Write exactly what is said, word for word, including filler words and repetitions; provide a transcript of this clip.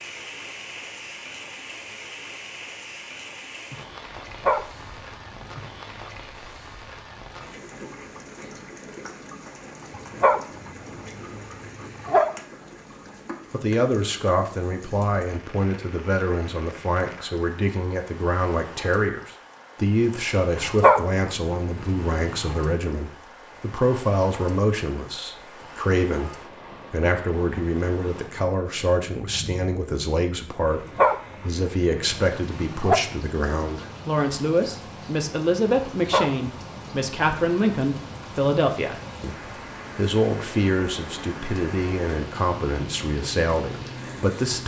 But the others scoffed in reply and pointed to the veterans on the flanks who were digging at the ground like terriers. The youth shot a swift glance along the blue ranks of the regiment. The profiles were motionless, craven, and afterward he remembered that the color sergeant was standing with his legs apart, as if he expected to be pushed to the ground. Lawrence Lewis, Miss Elizabeth McShane, Miss Catherine Lincoln, Philadelphia. His old fears of stupidity and incompetence reassailed him, but this